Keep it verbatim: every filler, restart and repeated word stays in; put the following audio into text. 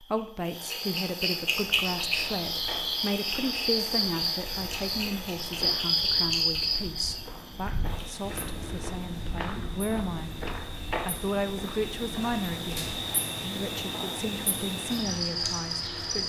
Old Bates, who had a bit of a good grassed flat, made a pretty fair thing out of it by taking in horses at half a crown a week apiece. But, soft, as they say in the play, where am I? I thought I was a virtuous miner again. Richard would seem to have been similarly apprised, but